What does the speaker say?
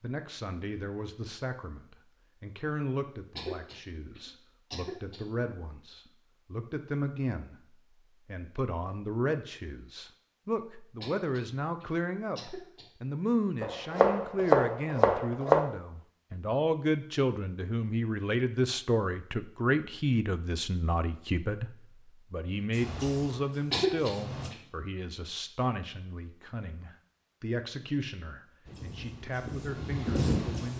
The next Sunday there was the sacrament, and Karen looked at the black shoes, looked at the red ones, looked at them again, and put on the red shoes. Look, the weather is now clearing up, and the moon is shining clear again through the window. And all good children to whom he related this story took great heed of this naughty Cupid, but he made fools of them still, for he is astonishingly cunning. The executioner, and she tapped with her fingers at the window.